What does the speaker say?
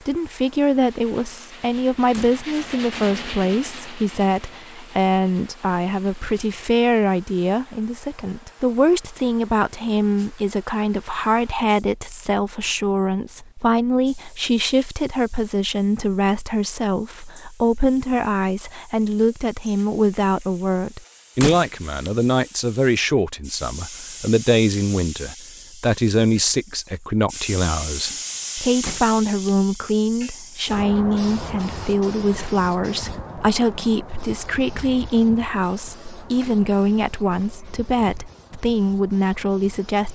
"Didn't figure that it was any of my business in the first place," he said, "and I have a pretty fair idea in the second. The worst thing about him is a kind of hard-headed self-assurance." Finally she shifted her position to rest herself, opened her eyes, and looked at him without a word. "In like manner the nights are very short in summer, and the days in winter. That is only 6 equinoctial hours." Kate found her room cleaned, shining, and filled with flowers. "I shall keep discreetly in the house, even going at once to bed." The thing would naturally suggest